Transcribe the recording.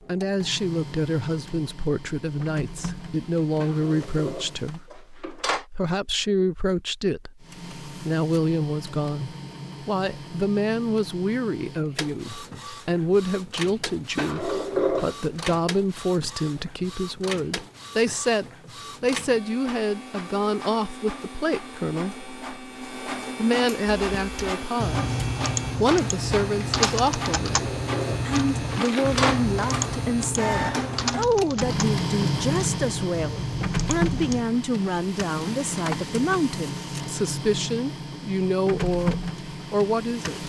And as she looked at her husband's portrait of knights, it no longer reproached her. Perhaps she reproached it. Now William was gone. Why, the man was weary of you, and would have jilted you, but that Dobbin forced him to keep his word. They said you had gone off with the plate, Colonel. The man added after a pause. One of the servants is off already. And the woman laughed and said, "Oh, that will do just as well," and began to run down the side of the mountain. Suspicion, you know, or what is it?